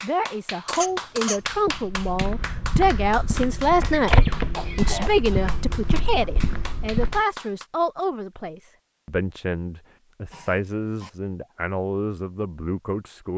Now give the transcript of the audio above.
There is a hole in the trunk wall dug out since last night. It's big enough to put your head in, and the plaster's all over the place. Mentioned the sizes and annals of the Bluecoat School